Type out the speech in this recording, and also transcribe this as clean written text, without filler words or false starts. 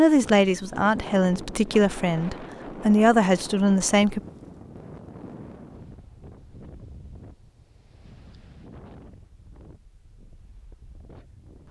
One of these ladies was Aunt Helen's particular friend, and the other had stood in the same